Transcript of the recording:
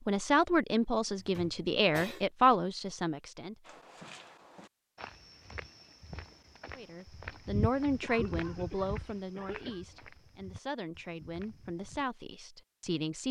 When a southward impulse is given to the air, it follows to some extent. The northern trade wind will blow from the northeast and the southern trade wind from the southeast, seeding